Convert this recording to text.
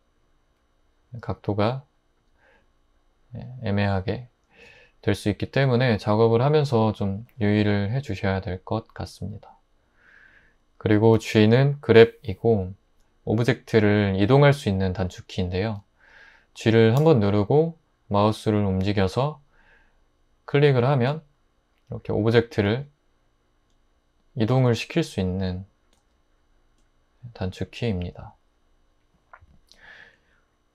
각도가 애매하게 될 수 있기 때문에 작업을 하면서 좀 유의를 해 주셔야 될 것 같습니다. 그리고 G는 그랩이고 오브젝트를 이동할 수 있는 단축키인데요. G를 한번 누르고 마우스를 움직여서 클릭을 하면 이렇게 오브젝트를 이동을 시킬 수 있는 단축키입니다.